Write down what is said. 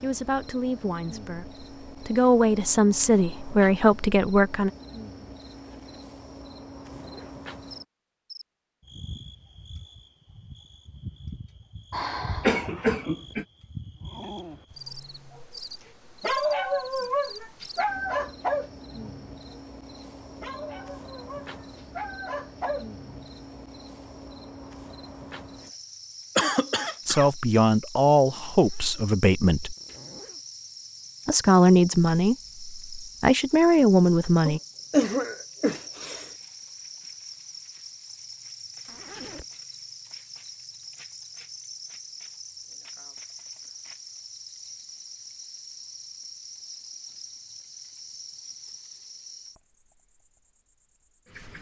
He was about to leave Winesburg, to go away to some city where he hoped to get work on. Beyond all hopes of abatement. A scholar needs money. I should marry a woman with money.